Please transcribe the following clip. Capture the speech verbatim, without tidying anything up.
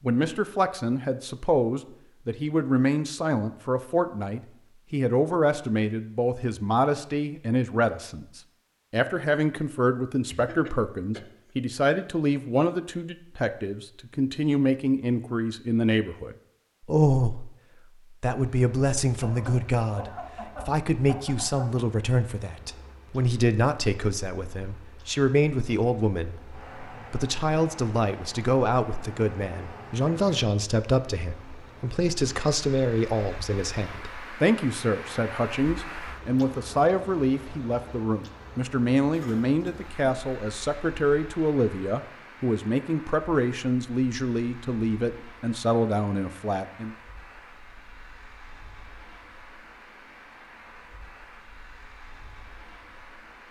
When Mister Flexen had supposed that he would remain silent for a fortnight, he had overestimated both his modesty and his reticence. After having conferred with Inspector Perkins, he decided to leave one of the two detectives to continue making inquiries in the neighborhood. Oh, that would be a blessing from the good God, if I could make you some little return for that. When he did not take Cosette with him, she remained with the old woman. But the child's delight was to go out with the good man. Jean Valjean stepped up to him and placed his customary alms in his hand. "Thank you, sir," said Hutchings, and with a sigh of relief he left the room. Mister Manley remained at the castle as secretary to Olivia, who was making preparations leisurely to leave it and settle down in a flat in